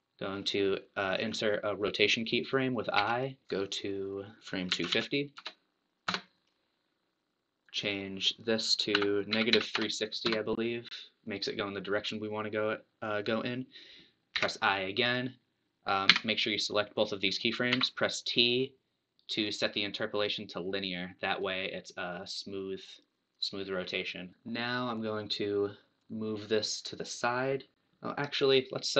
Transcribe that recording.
Going to insert a rotation keyframe with I, go to frame 250. Change this to -360, I believe. Makes it go in the direction we want to go in. Press I again. Make sure you select both of these keyframes. Press T to set the interpolation to linear. That way it's a smooth rotation. Now I'm going to move this to the side. Oh, actually, let's